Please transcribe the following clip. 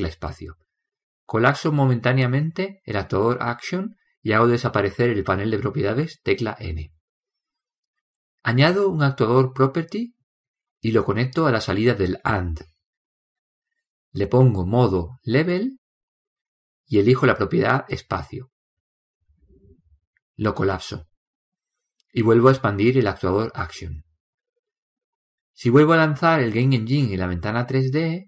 el espacio. Colapso momentáneamente el actor Action y hago desaparecer el panel de propiedades, tecla N. Añado un actuador Property y lo conecto a la salida del AND. Le pongo modo Level y elijo la propiedad espacio. Lo colapso. Y vuelvo a expandir el actuador Action. Si vuelvo a lanzar el Game Engine en la ventana 3D,